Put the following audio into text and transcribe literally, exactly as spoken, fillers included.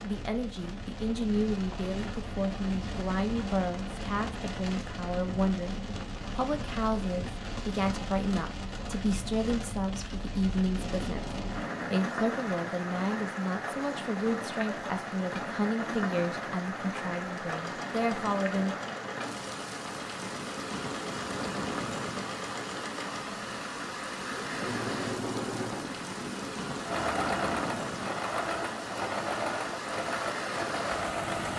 The energy, the ingenuity daily put forth in these grimy boroughs cast the brain power wondering. Public houses began to brighten up, to bestir themselves for the evening's business. In Clerkenwell, the demand is not so much for rude strength as for the cunning figures and the contriving brain. There followed an